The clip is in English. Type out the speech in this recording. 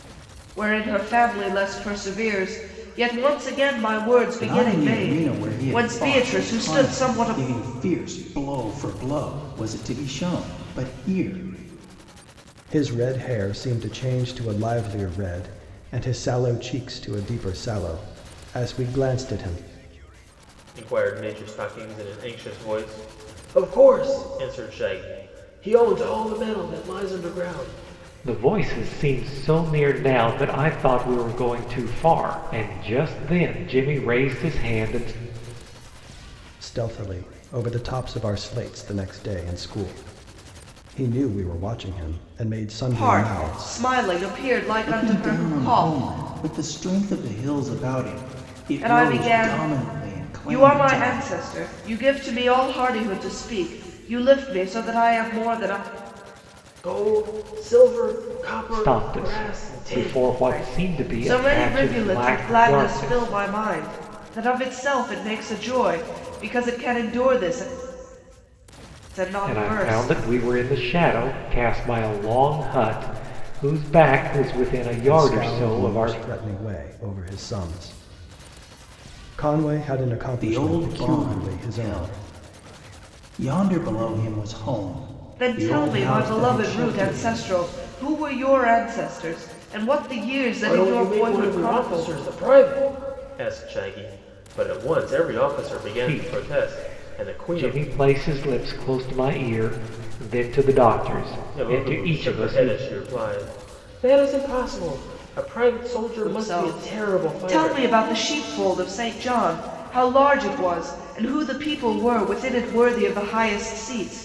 wherein her family less perseveres, yet once again my words begin in vain. Whence Beatrice, who stood somewhat giving fierce blow for blow, was it to be shown, but here. His red hair seemed to change to a livelier red, and his sallow cheeks to a deeper sallow, as we glanced at him. Inquired Major Stockings in an anxious voice. Of course, answered Shaggy. He owns all the metal that lies underground. The voices seemed so near now that I thought we were going too far, and just then Jimmy raised his hand and... stealthily, over the tops of our slates the next day in school. He knew we were watching him, and made sundry mouths. Smiling, appeared like unto her who coughed. With the strength of the hills about him, it and I began, You are my ancestor. You give to me all hardihood to speak. You lift me so that I have more than gold, silver, copper, stopped brass, and tin. Before what seemed to be so many rivulets of gladness fill my mind, that of itself it makes a joy, because it can endure this and not burst. I found that we were in the shadow cast by a long hut, whose back was within a yard or so of our threatening way over his sons. Conway had an accomplishment peculiarly his own. Yonder below him was home. Then tell me, my beloved root ancestral, who were your ancestors, and what the years that in your boyhood chronicles? The private? Asked Shaggy, but at once every officer began to protest, and the Queen Jimmy placed his lips close to my ear, then to the doctor's, and to each of us. As she replied, that is impossible. A private soldier must be a terrible fighter. Tell me about the sheepfold of St. John, how large it was, and who the people were within it worthy of the highest seats.